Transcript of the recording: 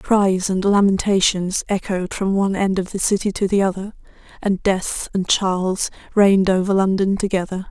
Cries and lamentations echoed from one end of the city to the other, and death and Charles reigned over London together.